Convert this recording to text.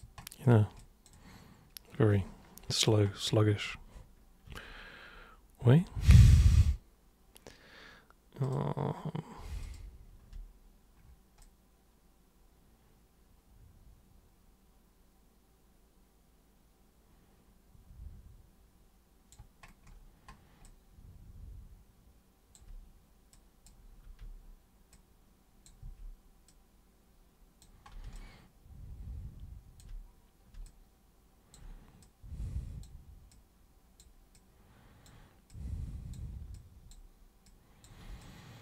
you know, very slow, sluggish way.